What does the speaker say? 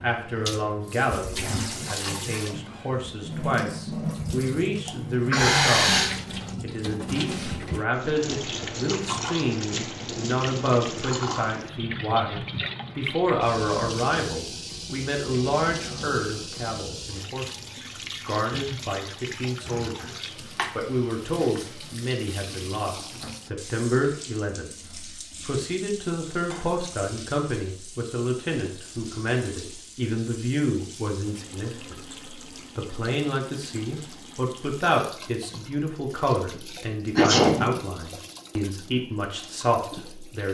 After a long gallop, having changed horses twice, we reach the real song. It is a deep, rapid, little stream not above 25 feet wide. Before our arrival, we met a large herd of cattle and horses, guarded by 15 soldiers, but we were told many had been lost. September 11th. Proceeded to the 3rd Posta in company with the lieutenant who commanded it. Even the view was insignificant. A plain like the sea, but without its beautiful color and defined outline. Indians eat much salt.